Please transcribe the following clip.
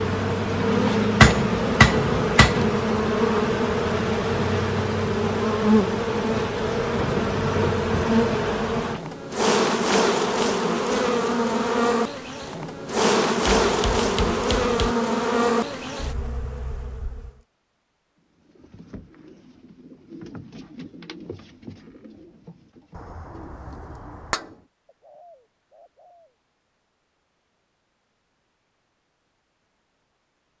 (no speech)